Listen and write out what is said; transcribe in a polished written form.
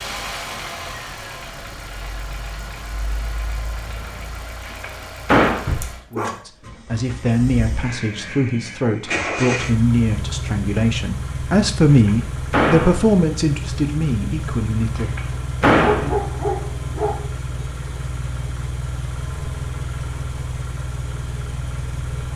Words, as if their near passage through his throat brought him near to strangulation. As for me, the performance interested me equally little.